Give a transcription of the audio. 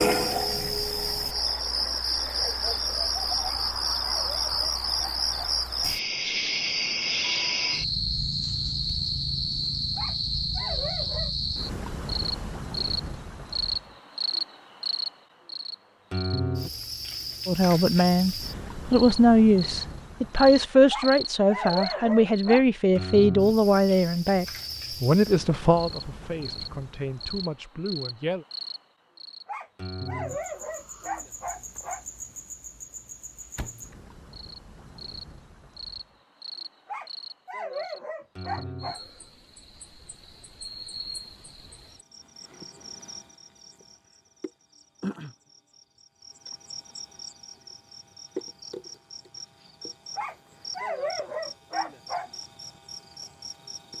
Thought Albert man, but it was no use. It pays first rate so far, and we had very fair feed all the way there and back. When it is the fault of a face to contain too much blue and yellow.